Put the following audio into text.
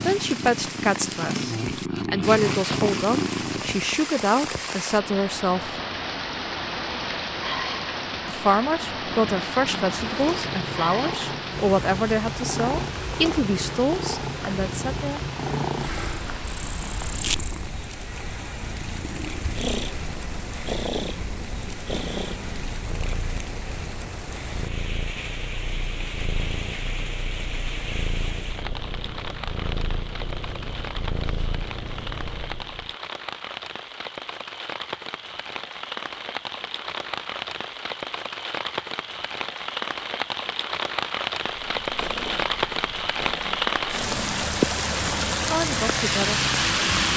Then she pet the cat's dress, and when it was all done, she shook it out and said to herself, "The farmers got their fresh vegetables and flowers, or whatever they had to sell, into these stalls and then sat there and got together."